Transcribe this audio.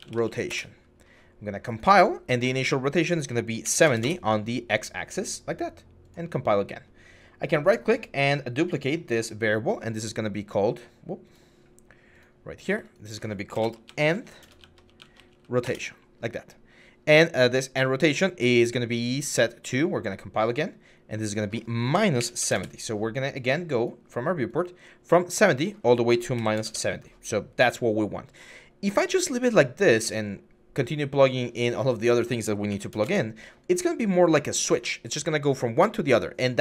rotation. I'm going to compile, and the initial rotation is going to be 70 on the x-axis, like that, and compile again. I can right-click and duplicate this variable, and this is going to be called, right here, this is going to be called end rotation, like that. And this end rotation is going to be set to, we're going to compile again, and this is going to be minus 70. So we're going to, again, go from our viewport from 70 all the way to minus 70. So that's what we want. If I just leave it like this and continue plugging in all of the other things that we need to plug in, it's going to be more like a switch. It's just going to go from one to the other. And